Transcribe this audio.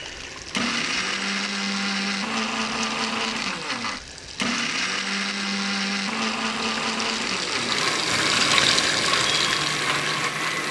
(no speech)